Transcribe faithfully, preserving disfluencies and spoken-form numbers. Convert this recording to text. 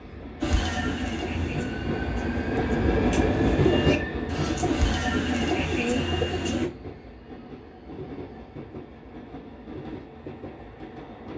(no speech)